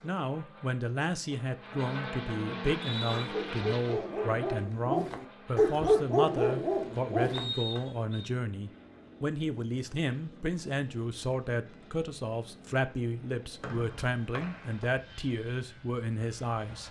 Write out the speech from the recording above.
Now, when the lassie had grown to be big enough to know right and wrong, her foster mother got ready to go on a journey. When he released him, Prince Andrew saw that Kutuzov's flappy lips were trembling and that tears were in his eyes.